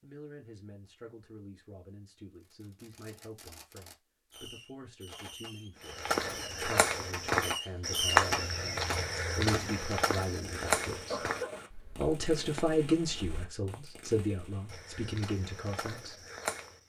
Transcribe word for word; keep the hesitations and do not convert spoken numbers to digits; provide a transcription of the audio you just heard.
The miller and his men struggled to release Robin and Stuteley so that these might help one friend, but the foresters were too many for them. Constantly hands upon Robin, only to be plucked violently backwards. "I'll testify against you, Excellence," said the outlaw, speaking again to Carfax.